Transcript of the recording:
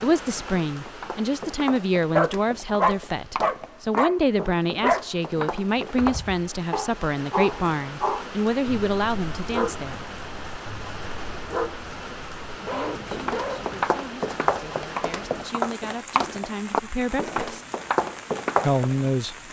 It was the spring, and just the time of year when the dwarfs held their fete. So one day the brownie asked Jago if he might bring his friends to have supper in the great barn, and whether he would allow them to dance there. She was so used to these daily affairs that she only got up just in time to prepare breakfast. Helen is